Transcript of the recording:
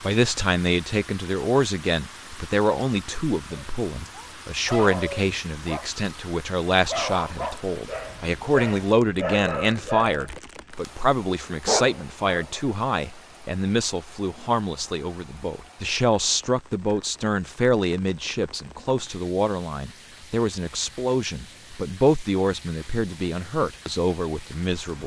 By this time they had taken to their oars again, but there were only 2 of them pulling, a sure indication of the extent to which our last shot had told. I accordingly loaded again and fired, but probably from excitement fired too high, and the missile flew harmlessly over the boat. The shell struck the boat's stern fairly amidships and close to the waterline. There was an explosion, but both the oarsmen appeared to be unhurt. It was over with the miserable